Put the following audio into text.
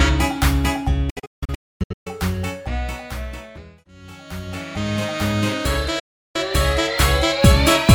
(no speech)